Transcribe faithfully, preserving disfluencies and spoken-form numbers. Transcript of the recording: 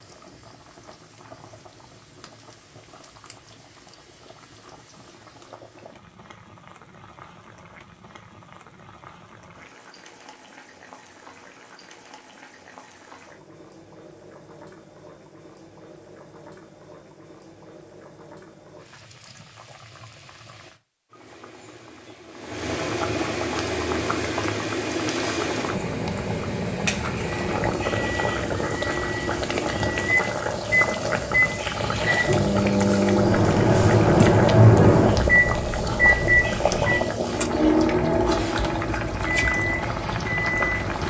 (no speech)